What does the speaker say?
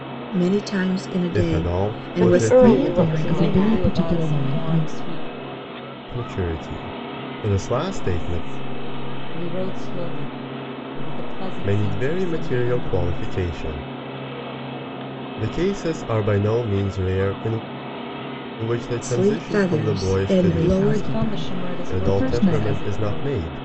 many times in a day, and was early of a particular line. Maturity. In this last statement, we rode slowly, with a pleasant may need very material qualification. The cases are by no means rare in which the transition from the boyish to the adult temperament is not made.